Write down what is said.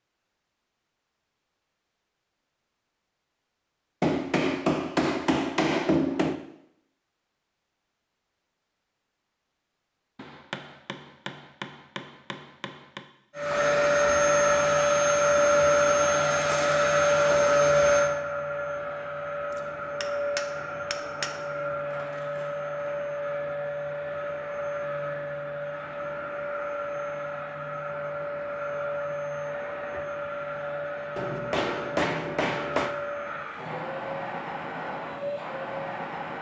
(no speech)